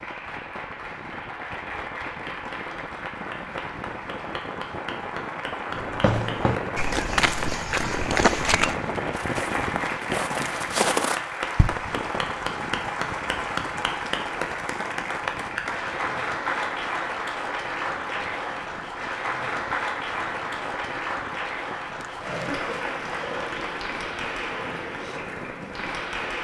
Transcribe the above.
(no speech)